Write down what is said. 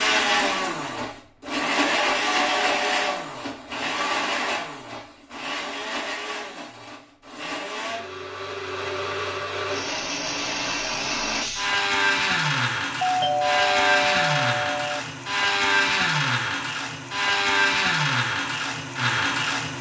(no speech)